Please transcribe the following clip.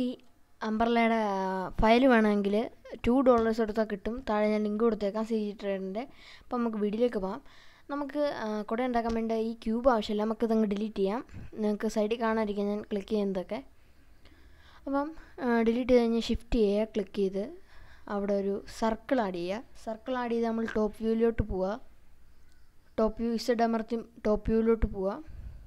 ഈ അംബ്രല്ലയുടെ ഫയൽ വേണമെങ്കിൽ $2 എടുത്താൽ കിട്ടും. താഴെ ഞാൻ ലിങ്ക് കൊടുത്തേക്കാം CG ട്രേഡറിൻ്റെ. അപ്പോൾ നമുക്ക് വീഡിയോയിലേക്ക് പോകാം. നമുക്ക് കുട ഉണ്ടാക്കാൻ വേണ്ട ഈ ക്യൂബ് ആവശ്യമില്ല, നമുക്കിതങ്ങ് ഡിലീറ്റ് ചെയ്യാം. നിങ്ങൾക്ക് സൈഡിൽ കാണാതിരിക്കാം ഞാൻ ക്ലിക്ക് ചെയ്യുന്നതൊക്കെ. അപ്പം ഡിലീറ്റ് ചെയ്ത് കഴിഞ്ഞ് ഷിഫ്റ്റ് ചെയ്യുക, ക്ലിക്ക് ചെയ്ത് അവിടെ ഒരു സർക്കിൾ ആഡ് ചെയ്യുക. സർക്കിൾ ആഡ് ചെയ്ത് നമ്മൾ ടോപ്പ് വ്യൂയിലോട്ട് പോവുക. ടോപ്പ് വ്യൂ ഇസഡ് അമർത്തി ടോപ്പ് വ്യൂയിലോട്ട് പോവുക.